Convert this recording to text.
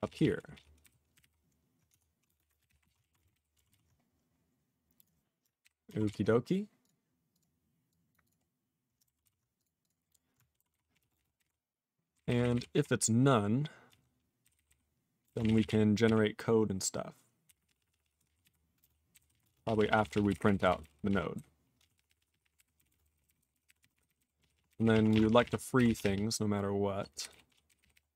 up here. Okie dokie. And if it's none, then we can generate code and stuff. Probably after we print out the node. And then we would like to free things no matter what.